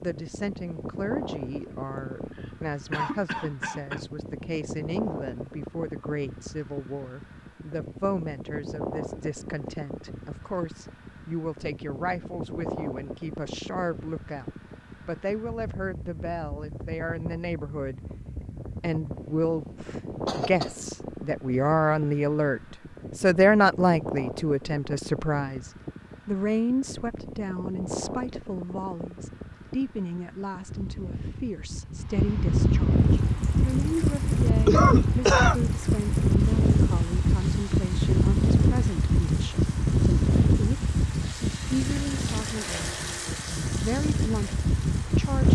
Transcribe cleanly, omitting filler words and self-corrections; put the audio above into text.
the dissenting clergy are, as my husband says was the case in England before the Great Civil War, the fomenters of this discontent. Of course, you will take your rifles with you and keep a sharp lookout, but they will have heard the bell if they are in the neighborhood and will guess that we are on the alert, so they're not likely to attempt a surprise. The rain swept down in spiteful volleys, deepening at last into a fierce, steady discharge. The remainder of the day, Mr. Booth spent in melancholy contemplation on his present condition, until Booth, eagerly sought an answer, very bluntly charged